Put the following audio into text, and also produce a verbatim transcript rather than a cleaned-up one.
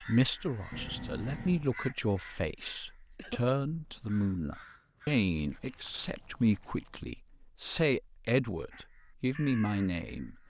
Mister Rochester, let me look at your face. Turn to the moonlight. Jane, accept me quickly. Say, Edward, give me my name.